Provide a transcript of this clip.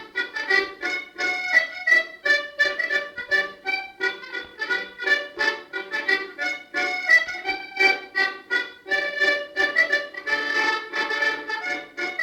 (no speech)